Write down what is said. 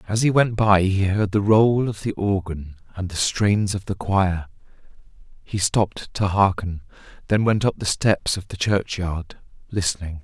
As he went by, he heard the roll of the organ and the strains of the choir. He stopped to hearken, then went up the steps of the churchyard, listening.